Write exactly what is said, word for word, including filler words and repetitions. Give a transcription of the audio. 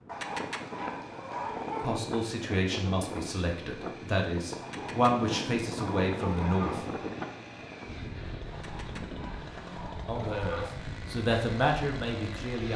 A possible situation must be selected, that is, one which faces away from the north. On the earth, so that the matter may be clearly